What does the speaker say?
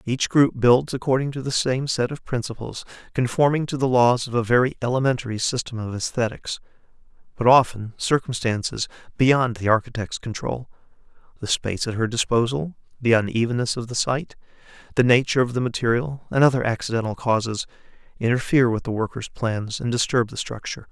Each group builds according to the same set of principles, conforming to the laws of a very elementary system of aesthetics. But often, circumstances beyond the architect's control, the space at her disposal, the unevenness of the site, the nature of the material, and other accidental causes interfere with the worker's plans and disturb the structure.